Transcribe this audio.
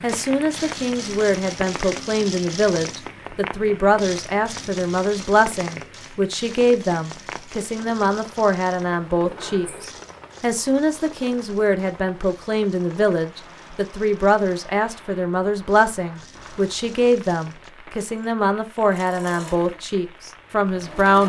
As soon as the king's word had been proclaimed in the village, the 3 brothers asked for their mother's blessing, which she gave them, kissing them on the forehead and on both cheeks. As soon as the king's word had been proclaimed in the village, the 3 brothers asked for their mother's blessing, which she gave them, kissing them on the forehead and on both cheeks. From his brown